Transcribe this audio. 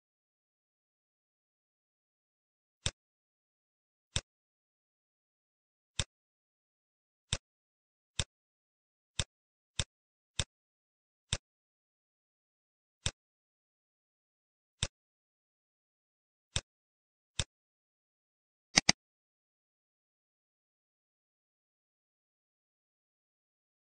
(no speech)